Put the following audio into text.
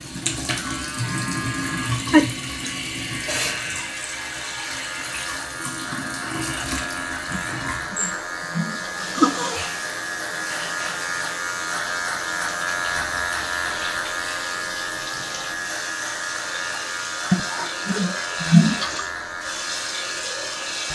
(no speech)